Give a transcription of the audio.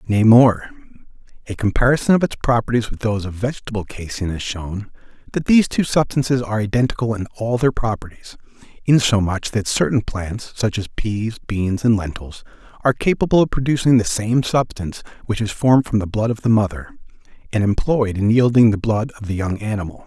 Nay more, a comparison of its properties with those of vegetable casein has shown that these two substances are identical in all their properties, insomuch that certain plants, such as peas, beans, and lentils, are capable of producing the same substance which is formed from the blood of the mother, and employed in yielding the blood of the young animal.